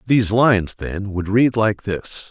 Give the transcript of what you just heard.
These lines, then, would read like this.